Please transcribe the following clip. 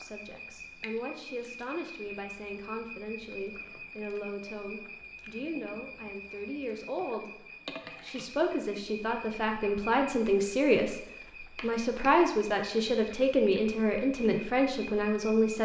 subjects. And once she astonished me by saying confidentially in a low tone, "Do you know I am 30 years old?" She spoke as if she thought the fact implied something serious. My surprise was that she should have taken me into her intimate friendship when I was only